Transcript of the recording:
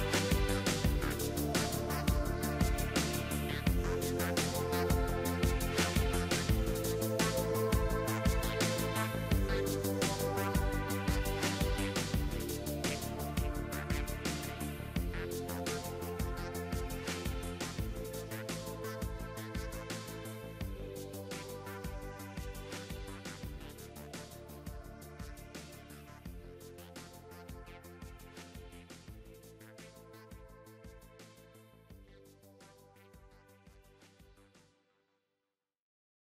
(no speech)